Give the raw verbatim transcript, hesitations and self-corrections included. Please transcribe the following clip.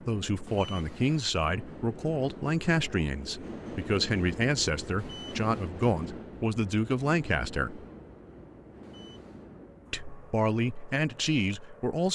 Those who fought on the king's side were called Lancastrians, because Henry's ancestor, John of Gaunt, was the Duke of Lancaster. Barley and cheese were also